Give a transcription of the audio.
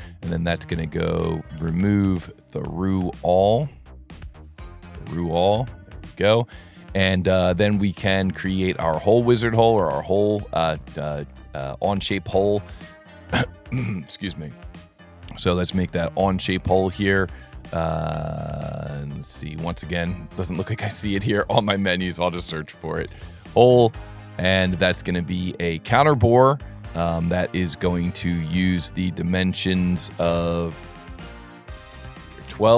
And then that's going to go remove through all. There we go. And then we can create our whole wizard hole, or our whole on-shape hole. Excuse me. So let's make that on-shape hole here. And let's see. Once again, doesn't look like I see it here on my menus. I'll just search for it. Hole. And that's going to be a counter bore that is going to use the dimensions of